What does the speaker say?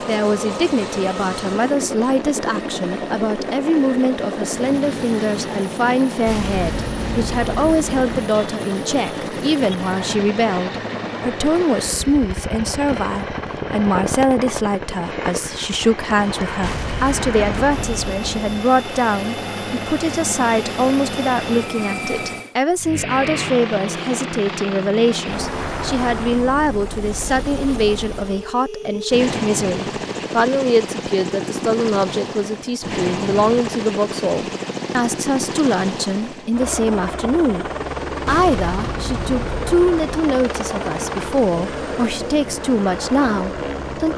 There was a dignity about her mother's slightest action, about every movement of her slender fingers and fine fair head, which had always held the daughter in check, even while she rebelled. Her tone was smooth and servile, and Marcella disliked her as she shook hands with her. As to the advertisement she had brought down, he put it aside almost without looking at it. Ever since Aldous Raeburn's hesitating revelations, she had been liable to this sudden invasion of a hot and shaved misery. Finally it appeared that the stolen object was a teaspoon belonging to the Vauxhall. Asked us to luncheon in the same afternoon. Either she took too little notice of us before, or she takes too much now. Don't